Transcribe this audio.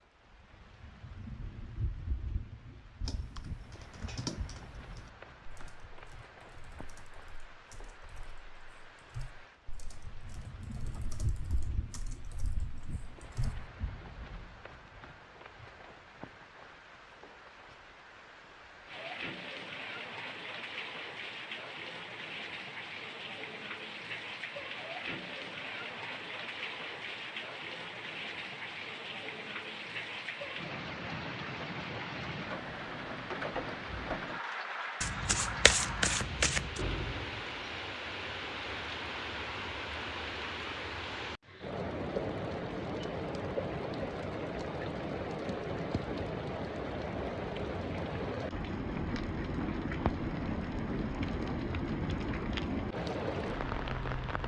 (no speech)